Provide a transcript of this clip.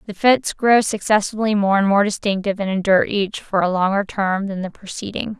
The fits grow successively more and more distinctive and endure each for a longer term than the preceding.